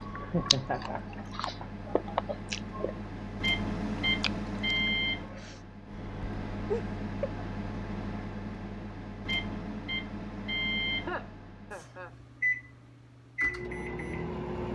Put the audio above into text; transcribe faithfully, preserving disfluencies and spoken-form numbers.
(no speech)